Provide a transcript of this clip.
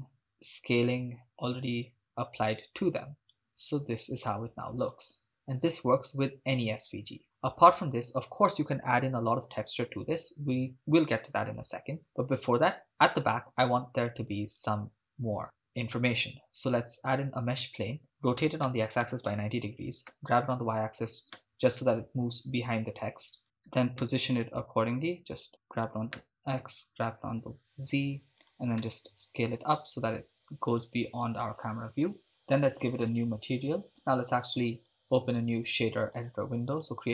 scaling already applied to them. So this is how it now looks. And this works with any SVG. Apart from this, of course, you can add in a lot of texture to this. We will get to that in a second. But before that, at the back, I want there to be some more information. So let's add in a mesh plane, rotate it on the x-axis by 90 degrees, grab it on the y-axis just so that it moves behind the text, then position it accordingly. Just grab it on the x, grab it on the z, and then just scale it up so that it goes beyond our camera view. Then let's give it a new material. Now let's actually open a new shader editor window. So create